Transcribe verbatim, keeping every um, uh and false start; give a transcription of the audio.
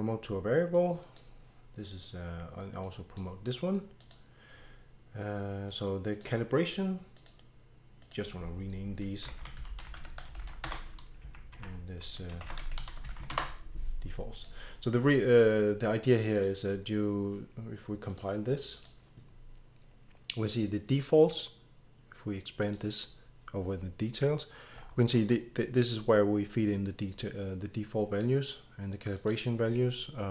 promote to a variable. This is uh, I also promote this one. Uh, so the calibration, just want to rename these, and this uh, defaults. So the re uh, the idea here is that you, if we compile this, we see the defaults. If we expand this over the details, we can see the, the, this is where we feed in the detail, uh, the default values and the calibration values uh,